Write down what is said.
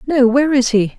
No, where is he?